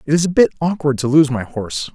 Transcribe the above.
It is a bit awkward to lose my horse.